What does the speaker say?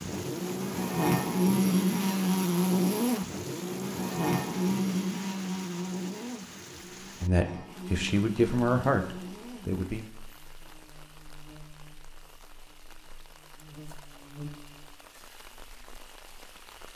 And that if she would give him her heart, they would be.